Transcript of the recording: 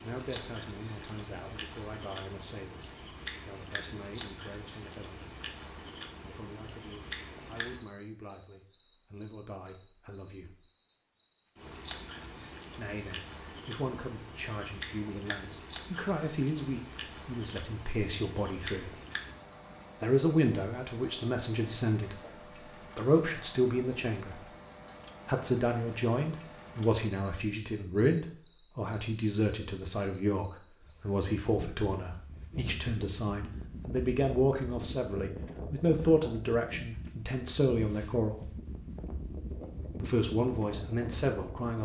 I hope that customer, when it comes out, before I buy them, will say this. You are the best mate and greatest in the Philippines. And from the attributes, I would marry you blithely and live or die, I love you. Nay then, if one come charging to you with a lance, and crieth he is weak, you must let him pierce your body through. There is a window out of which the messenger descended. The rope should still be in the chamber. Had Sir Daniel joined, and was he now a fugitive and ruined? Or had he deserted to the side of York, and was he forfeit to honour? Each turned aside, and they began walking off severally, with no thought of the direction, intent solely on their quarrel. First one voice, and then several, crying